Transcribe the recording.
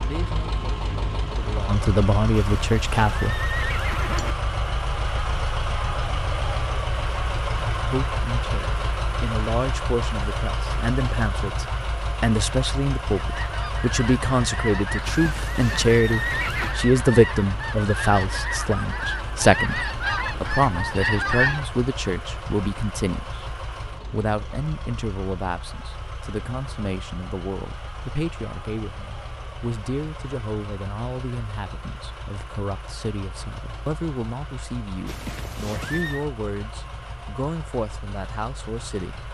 belong to the body of the Church Catholic. Pope and Church, in a large portion of the press and in pamphlets, and especially in the pulpit, which should be consecrated to truth and charity, she is the victim of the foulest slanders. Second, a promise that his presence with the Church will be continuous, without any interval of absence, to the consummation of the world. The patriarch Abraham was dearer to Jehovah than all the inhabitants of the corrupt city of Sodom. Whoever will not receive you, nor hear your words, going forth from that house or city,